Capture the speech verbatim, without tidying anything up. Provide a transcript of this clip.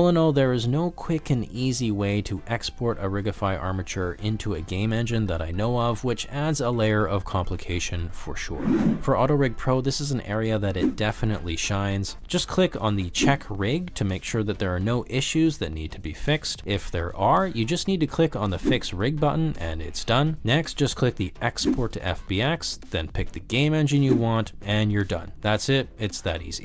All in all, there is no quick and easy way to export a Rigify armature into a game engine that I know of, which adds a layer of complication for sure. For AutoRig Pro, this is an area that it definitely shines. Just click on the check rig to make sure that there are no issues that need to be fixed. If there are, you just need to click on the fix rig button and it's done. Next, just click the export to F B X, then pick the game engine you want and you're done. That's it, it's that easy.